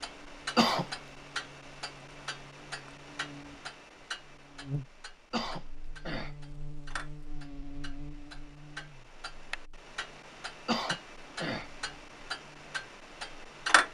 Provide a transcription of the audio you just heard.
(no speech)